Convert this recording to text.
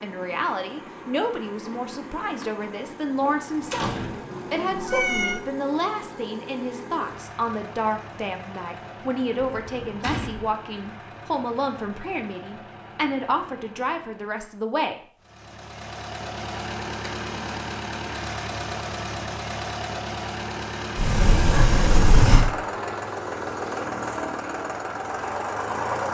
In reality, nobody was more surprised over this than Lawrence himself. It had certainly been the last thing in his thoughts on the dark, damp night when he had overtaken Bessie walking home alone from prayer meeting, and had offered to drive her the rest of the way.